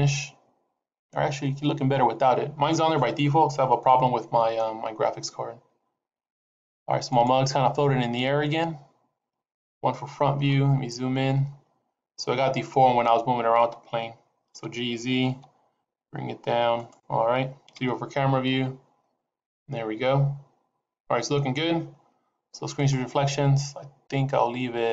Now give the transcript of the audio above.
Or actually, you're looking better without it. Mine's on there by default, so I have a problem with my my graphics card. All right, so my mug's kind of floating in the air again. One for front view. Let me zoom in. So I got deformed when I was moving around the plane. So GZ, bring it down. All right, 0 for camera view. There we go. All right, it's looking good. So screen reflections, I think I'll leave it